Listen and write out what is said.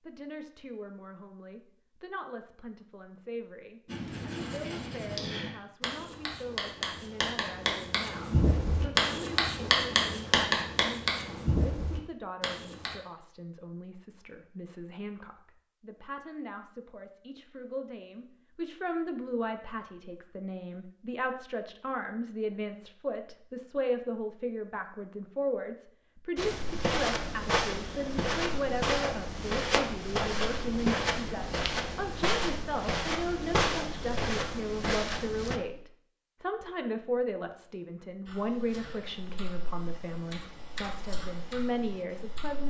The dinners, too, were more homely, though not less plentiful and savoury. The village fare in this house would not be so like that in another as it is now, for families considered living class uncomfortable, this was the daughter of Mr. Austen's only sister, Mrs. Hancock. The Patten now supports each frugal dame, which from the blue-eyed Patty takes the name. The outstretched arms, the advanced foot, the sway of the whole figure backwards and forwards, produce picturesque attitudes, and trait whatever of grace or beauty the workwoman may possess. Of Jane herself there knows no such desolate tale of love to relate. Some time before they left Steventon, one great affliction came upon the family. Must have been for many years a pleasant